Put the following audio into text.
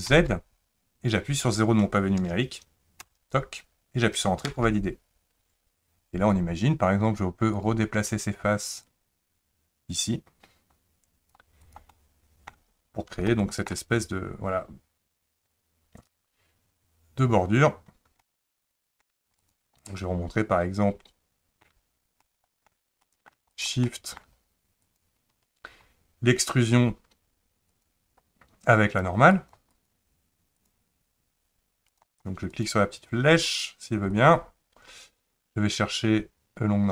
Z, et j'appuie sur 0 de mon pavé numérique, toc, et j'appuie sur Entrée pour valider. Et là, on imagine, par exemple, je peux redéplacer ces faces ici, pour créer donc cette espèce de, voilà, de bordure. Donc, je vais remontrer par exemple Shift, l'extrusion avec la normale. Donc je clique sur la petite flèche, s'il veut bien. Je vais chercher le long